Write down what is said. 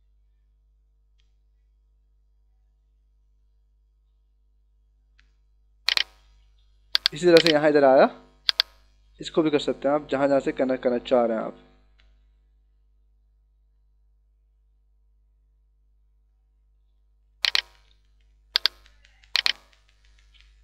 इसी तरह से यहाँ इधर आया, इसको भी कर सकते हैं आप जहाँ जहाँ से कनेक्ट करना चाह रहे हैं आप।